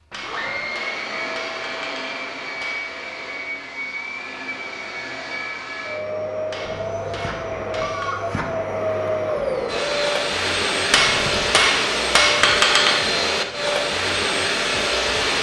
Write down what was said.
(no speech)